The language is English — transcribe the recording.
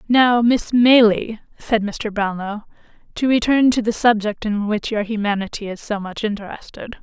"Now, Miss Maylie," said Mr. Brownlow, "to return to the subject in which your humanity is so much interested.